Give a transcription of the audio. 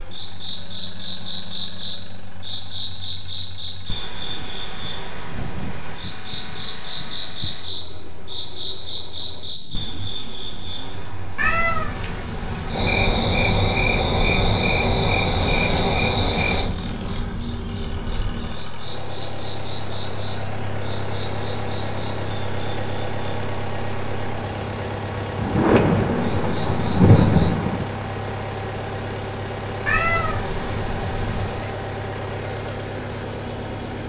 (no speech)